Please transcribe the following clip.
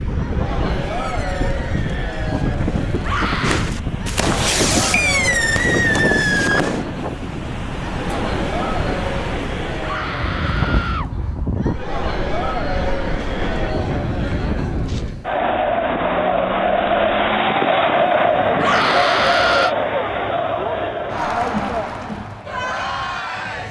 (no speech)